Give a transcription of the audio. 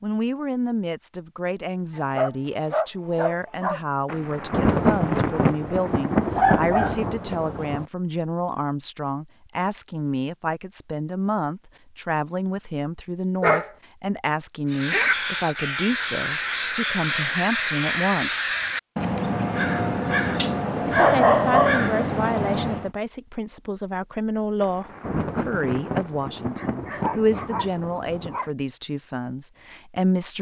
When we were in the midst of great anxiety as to where and how we were to get funds for the new building, I received a telegram from General Armstrong asking me if I could spend a month traveling with him through the North, and asking me, if I could do so, to come to Hampton at once. This is a decided and gross violation of the basic principles of our criminal law. Curry of Washington, who is the general agent for these two funds, and Mr.